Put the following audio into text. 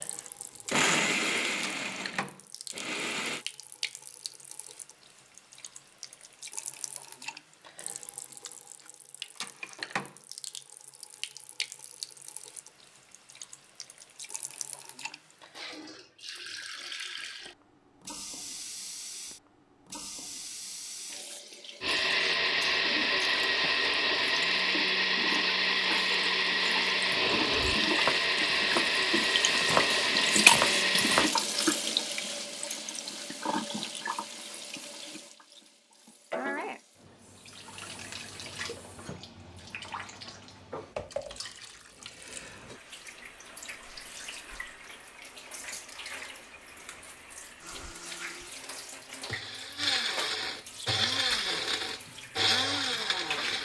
(no speech)